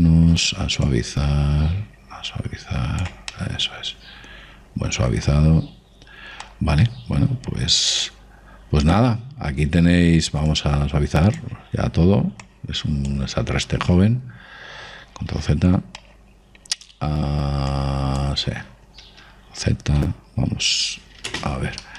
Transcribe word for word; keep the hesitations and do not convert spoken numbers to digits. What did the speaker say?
A suavizar, a suavizar, eso es. Buen suavizado. Vale, bueno, pues pues nada, aquí tenéis, vamos a suavizar ya todo. Es un extratraste joven. Control Z. Ah, sí. Z, vamos a ver.